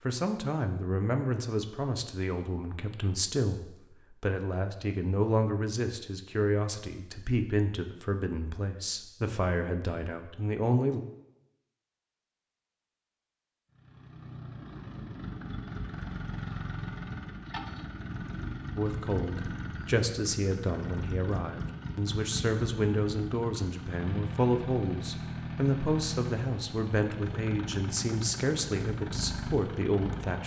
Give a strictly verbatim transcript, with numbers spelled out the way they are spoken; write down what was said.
For some time the remembrance of his promise to the old woman kept him still, but at last he could no longer resist his curiosity to peep into the forbidden place. The fire had died out, and the only with cold, just as he had done when he arrived. The which serve as windows and doors in Japan were full of holes, and the posts of the house were bent with age and seemed scarcely able to support the old thatched roof.